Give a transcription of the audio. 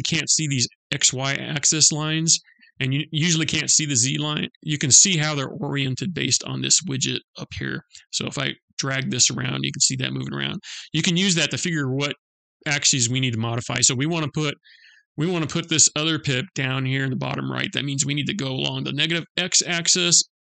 can't see these XY axis lines, and you usually can't see the Z line. You can see how they're oriented based on this widget up here. So if I drag this around, you can see that moving around. You can use that to figure what axes we need to modify. So we want to put this other pip down here in the bottom right. That means we need to go along the negative X axis